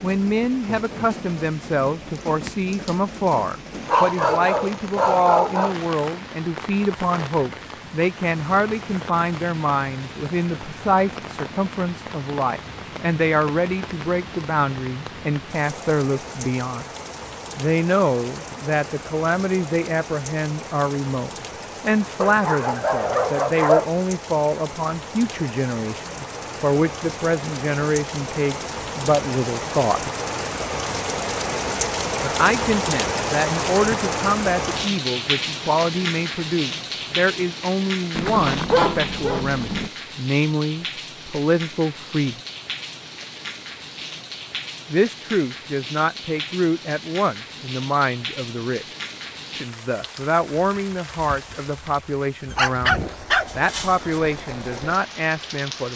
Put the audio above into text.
When men have accustomed themselves to foresee from afar what is likely to befall in the world and to feed upon hope, they can hardly confine their minds within the precise circumference of life, and they are ready to break the boundary and cast their looks beyond. They know that the calamities they apprehend are remote, and flatter themselves that they will only fall upon future generations, for which the present generation takes but little thought. But I contend that in order to combat the evils which equality may produce, there is only one effectual remedy, namely, political freedom. This truth does not take root at once in the minds of the rich, thus, without warming the hearts of the population around them. That population does not ask them for